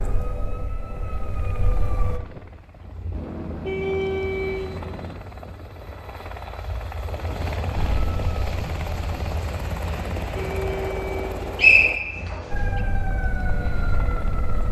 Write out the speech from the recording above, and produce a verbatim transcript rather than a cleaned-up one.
(no speech)